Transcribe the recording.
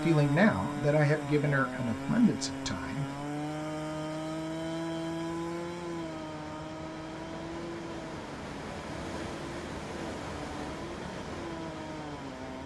feeling now that I have given her an abundance of time.